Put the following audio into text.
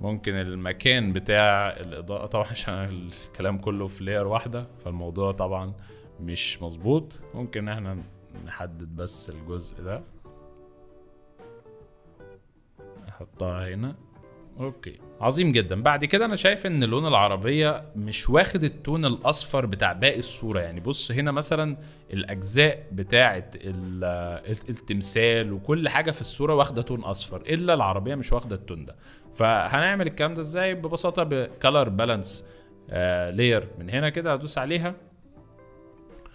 ممكن المكان بتاع الاضاءة طبعا عشان الكلام كله في لاير واحدة فالموضوع طبعا مش مظبوط. ممكن احنا نحدد بس الجزء ده نحطها هنا. اوكي عظيم جدا. بعد كده انا شايف ان لون العربية مش واخد التون الاصفر بتاع باقي الصورة. يعني بص هنا مثلا الاجزاء بتاعة التمثال وكل حاجة في الصورة واخدة تون اصفر الا العربية مش واخدة التون ده. فهنعمل الكلام ده ازاي؟ ببساطة بكالر بالانس لاير من هنا كده هدوس عليها